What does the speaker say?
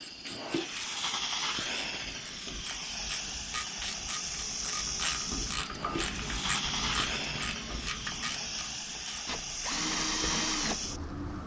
(no speech)